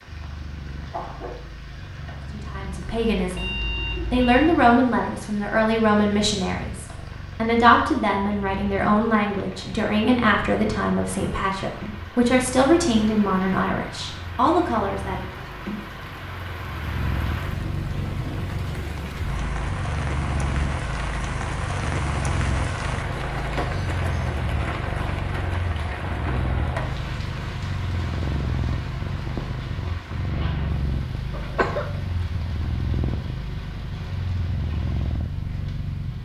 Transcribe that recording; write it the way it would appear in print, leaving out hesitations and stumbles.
In times of paganism, they learned the Roman letters from the early Roman missionaries and adopted them in writing their own language during and after the time of St. Patrick, which are still retained in modern Irish. All the colors that